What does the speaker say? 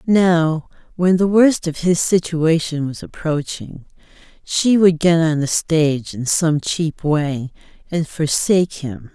Now, when the worst of his situation was approaching, she would get on the stage in some cheap way and forsake him.